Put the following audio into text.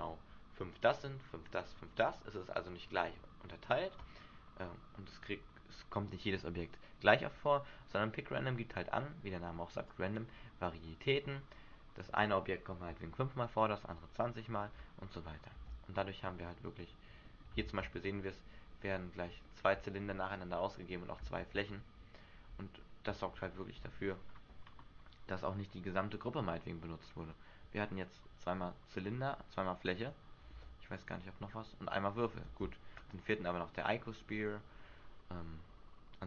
5 das sind, 5 das, 5 das. Es ist also nicht gleich unterteilt und es kommt nicht jedes Objekt gleich oft vor, sondern PickRandom gibt halt an, wie der Name auch sagt, Random Varietäten. Das eine Objekt kommt halt wegen 5-mal vor, das andere 20-mal und so weiter. Und dadurch haben wir halt wirklich, hier zum Beispiel sehen wir es, werden gleich 2 Zylinder nacheinander ausgegeben und auch 2 Flächen. Und das sorgt halt wirklich dafür, dass auch nicht die gesamte Gruppe meinetwegen benutzt wurde. Wir hatten jetzt 2-mal Zylinder, 2-mal Fläche, ich weiß gar nicht, ob noch was, und einmal Würfel. Gut, den vierten aber noch der Icosphere.